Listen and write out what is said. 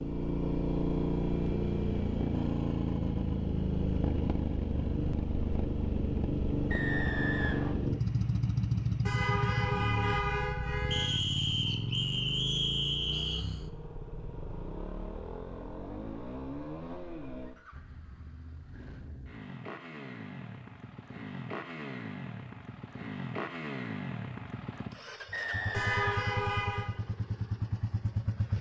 (no speech)